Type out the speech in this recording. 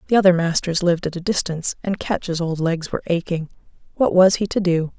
The other masters lived at a distance, and Ketch's old legs were aching. What was he to do?